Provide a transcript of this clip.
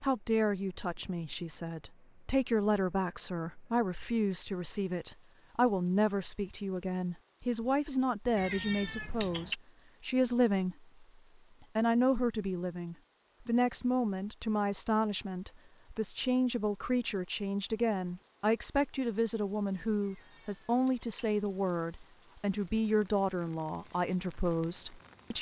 "How dare you touch me?" she said. "Take your letter back, sir. I refuse to receive it. I will never speak to you again. His wife is not dead, as you may suppose. She is living, and I know her to be living." The next moment, to my astonishment, this changeable creature changed again. "I expect you to visit a woman who has only to say the word, and to be your daughter in law," I interposed.